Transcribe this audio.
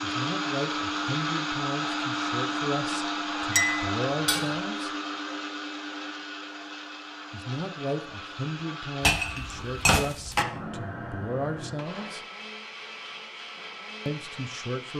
Is not life 100 times too short for us to adore ourselves? Is not life 100 times too short for us to adore ourselves? Times too short for